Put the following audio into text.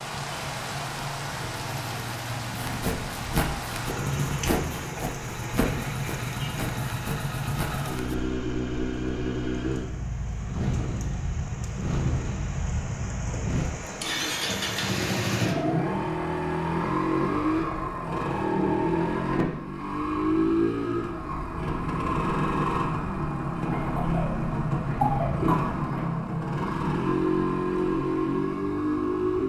(no speech)